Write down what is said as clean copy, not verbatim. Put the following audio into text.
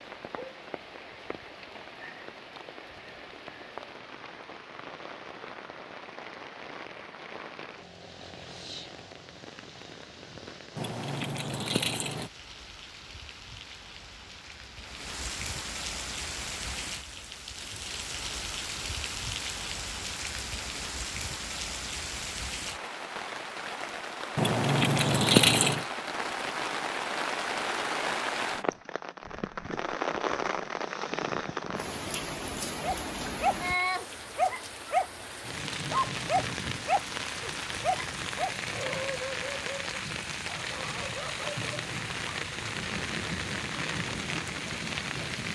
(no speech)